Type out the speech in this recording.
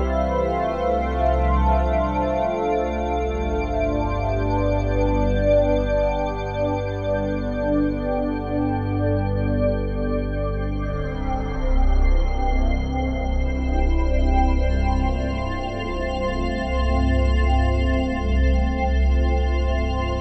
(no speech)